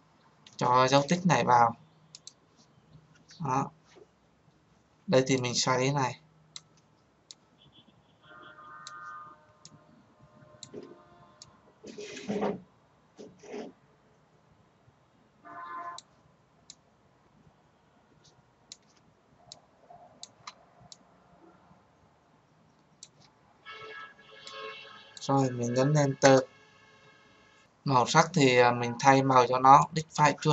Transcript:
cho dấu tích này vào. Đó. Đây thì mình xoáy này. Rồi mình nhấn Enter. Màu sắc thì mình thay màu cho nó, đích file chuột